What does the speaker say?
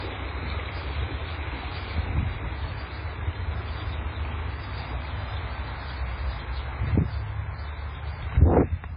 (no speech)